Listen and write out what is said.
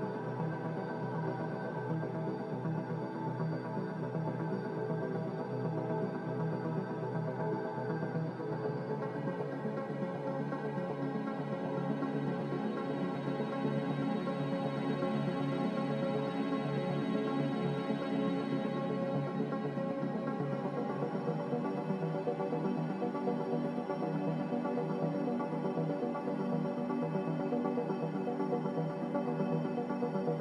(no speech)